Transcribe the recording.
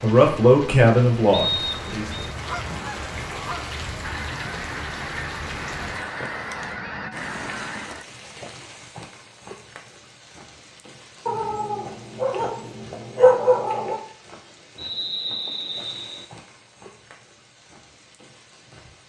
A rough log cabin of log.